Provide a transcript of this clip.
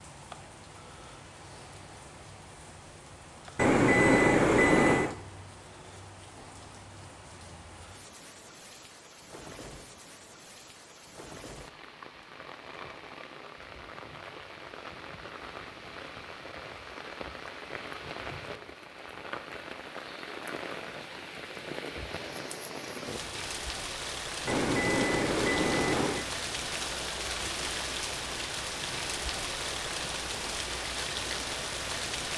(no speech)